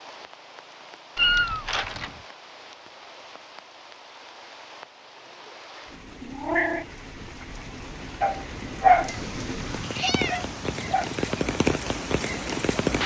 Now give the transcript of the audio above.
(no speech)